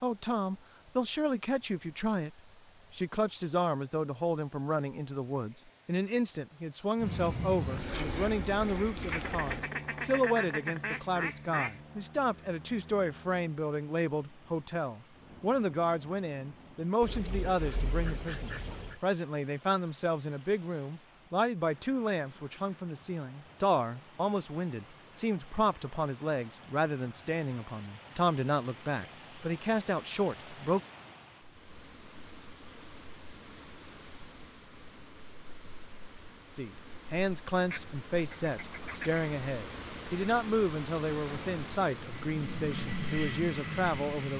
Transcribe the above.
"Oh, Tom, they'll surely catch you if you try it." She clutched his arm as though to hold him from running into the woods. In an instant he had swung himself over and was running down the roofs of the cars, silhouetted against the cloudy sky. They stopped at a 2-story frame building labeled Hotel. One of the guards went in, then motioned to the others to bring the prisoners. Presently they found themselves in a big room, lighted by 2 lamps which hung from the ceiling. Dar, almost winded, seemed propped upon his legs rather than standing upon them. Tom did not look back, but he cast out short, broken hands clenched and face set, staring ahead. He did not move until they were within sight of Green's station. Through his years of travel over the